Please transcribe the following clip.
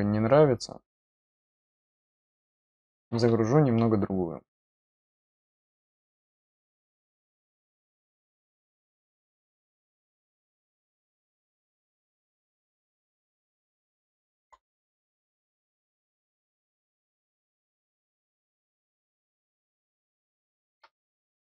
не нравится, загружу немного другую.